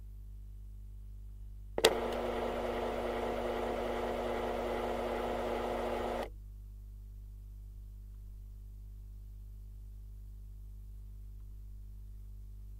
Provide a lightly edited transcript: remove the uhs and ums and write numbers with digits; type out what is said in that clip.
(no speech)